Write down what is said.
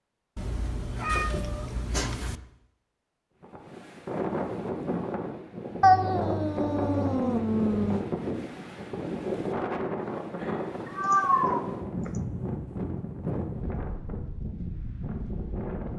(no speech)